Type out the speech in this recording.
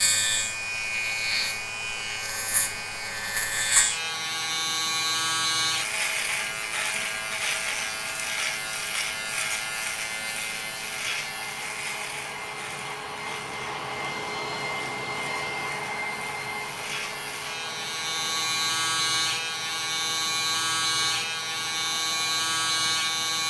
(no speech)